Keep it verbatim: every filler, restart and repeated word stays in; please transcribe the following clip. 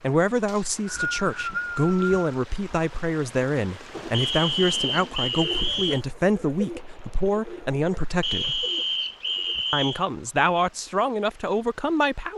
And wherever thou seest a church, go kneel and repeat thy prayers therein. And if thou hearest an outcry, go quickly and defend the weak, the poor, and the unprotected. Time comes, thou art strong enough to overcome my power.